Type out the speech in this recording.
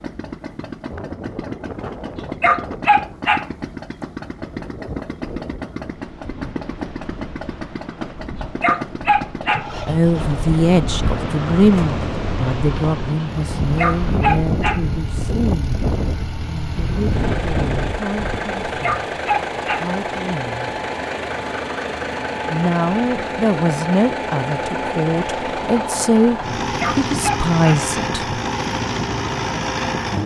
Over the edge of the rim, but the goblin has nowhere to be seen. Now there was no other to court, and so he despised it.